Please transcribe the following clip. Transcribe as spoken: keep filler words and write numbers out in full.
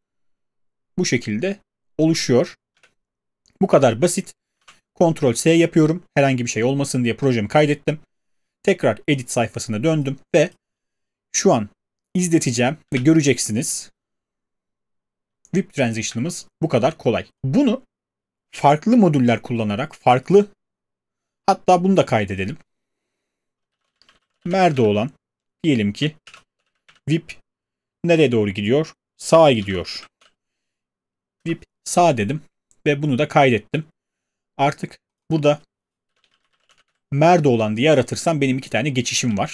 bu şekilde oluşuyor. Bu kadar basit. kontrol S yapıyorum. Herhangi bir şey olmasın diye projemi kaydettim. Tekrar edit sayfasına döndüm ve şu an izleteceğim ve göreceksiniz. W I P transition'ımız bu kadar kolay. Bunu farklı modüller kullanarak farklı, hatta bunu da kaydedelim. Nerede olan diyelim ki W I P nereye doğru gidiyor? Sağa gidiyor. W I P sağ dedim ve bunu da kaydettim. Artık burada nerede olan diye aratırsam benim iki tane geçişim var.